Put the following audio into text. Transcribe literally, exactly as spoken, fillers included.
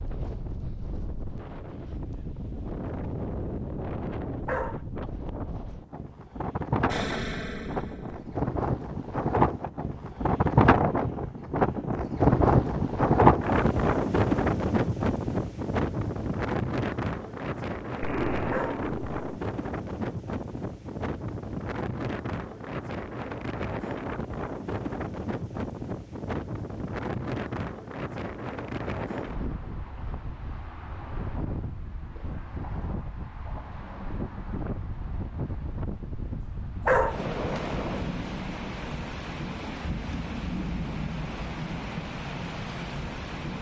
(no speech)